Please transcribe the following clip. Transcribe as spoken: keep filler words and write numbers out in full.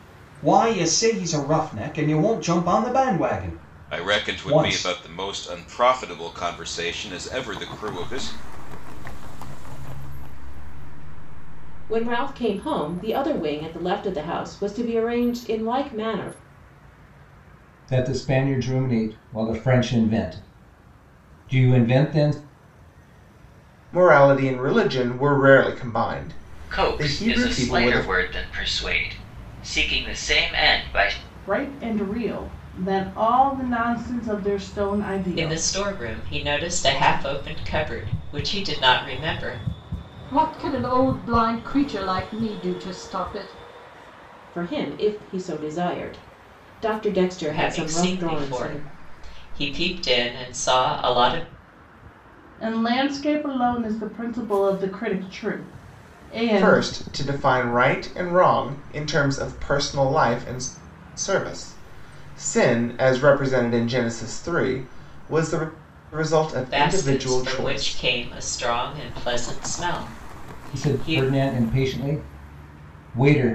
Why, you say he's a roughneck and you won't jump on the bandwagon. I reckon 'twould Once. be about the most unprofitable conversation as ever the crew of this. When Ralph came home, the other wing at the left of the house was to be arranged in like manner. That the Spaniards ruminate while the French invent. Do you invent then? Morality and religion were rarely combined. Coax is a slighter word than persuade, seeking the same end by right and real than all the nonsense of their stone ideals. In the storeroom he noticed a half-opened cupboard, which he did not remember. What could an old blind creature like me do to stop it? For him, if he so desired. Doctor Dexter had some rough drawings for him. He peeped in and saw a lot of... And landscape alone is the principle of the critic truth. And first, to define right and wrong in terms of personal life and service. Sin, as represented in Genesis three, was the result of baskets individual from choice. Which came a strong and pleasant smell. He said, he, Ferdinand impatiently, "Waiter,